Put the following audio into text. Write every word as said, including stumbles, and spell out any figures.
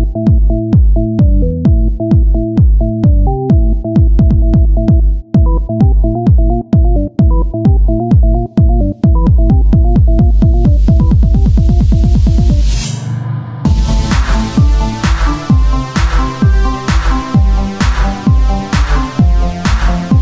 (no speech)